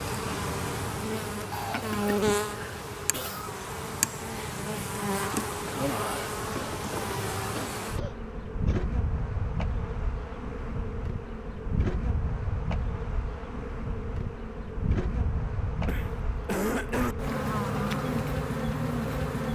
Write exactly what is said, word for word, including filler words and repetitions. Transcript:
(no speech)